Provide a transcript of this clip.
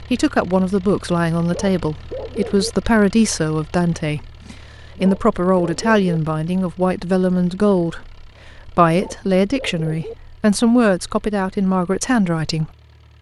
He took up one of the books lying on the table. It was the Paradiso of Dante, in the proper old Italian binding of white vellum and gold. By it lay a dictionary, and some words copied out in Margaret's handwriting.